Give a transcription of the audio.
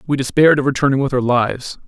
We despaired of returning with our lives.